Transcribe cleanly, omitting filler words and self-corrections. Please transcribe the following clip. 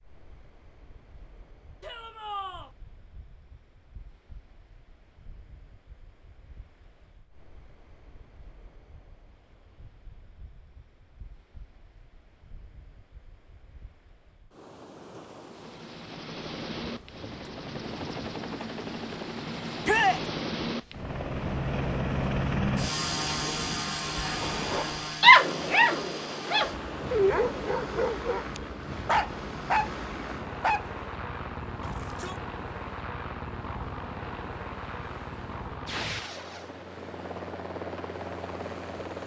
Kill them all!